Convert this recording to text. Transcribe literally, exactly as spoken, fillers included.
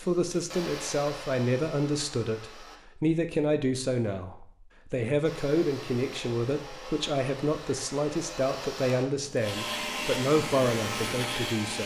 For the system itself, I never understood it, neither can I do so now. They have a code in connection with it, which I have not the slightest doubt that they understand, but no foreigner could hope to do so.